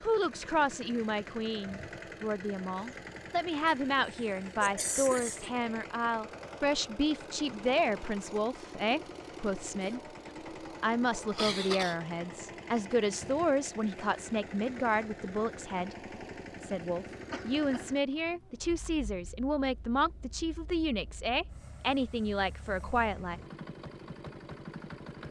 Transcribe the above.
Who looks cross at you, my queen? Roared the Amal. Let me have him out here and by Thor's hammer I'll... Fresh beef cheap there, Prince Wolf, eh? Quoth Smid. I must look over the arrowheads. As good as Thor's when he caught Snake Midgard with the bullock's head, said Wolf. You and Smid here, the two Caesars, and we'll make the monk the chief of the eunuchs, eh? Anything you like for a quiet life.